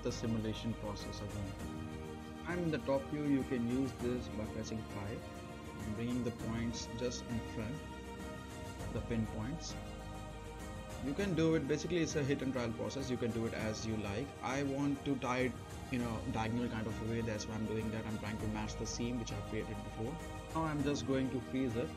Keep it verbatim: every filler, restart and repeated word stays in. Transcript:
the simulation process again. And in the top view you can use this by pressing five and bringing the points just in front, the pin points. You can do it, basically it's a hit and trial process, you can do it as you like. I want to tie it in a diagonal kind of a way, that's why I'm doing that. I'm trying to match the seam which I've created before. Now I'm just going to freeze it